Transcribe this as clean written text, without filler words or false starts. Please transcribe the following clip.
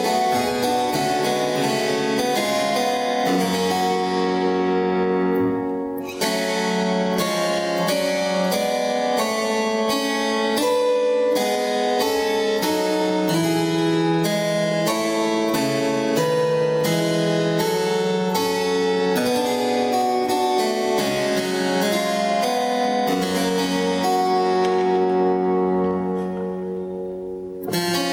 (no speech)